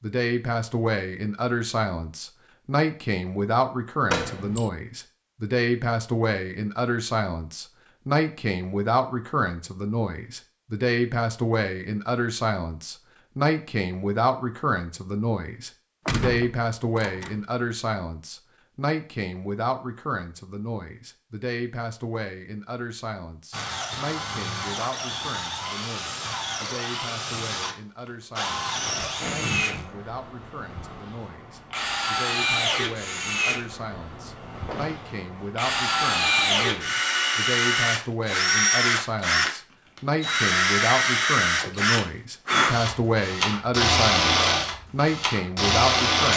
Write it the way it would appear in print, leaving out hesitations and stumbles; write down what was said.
The day passed away in utter silence. Night came without recurrence of the noise. The day passed away in utter silence. Night came without recurrence of the noise. The day passed away in utter silence. Night came without recurrence of the noise. The day passed away in utter silence. Night came without recurrence of the noise. The day passed away in utter silence. Night came without recurrence of the noise. The day passed away in utter silence. Night came without recurrence of the noise. The day passed away in utter silence. Night came without recurrence of the noise. The day passed away in utter silence. Night came without recurrence of the noise. Passed away in utter silence. Night came without recurrence.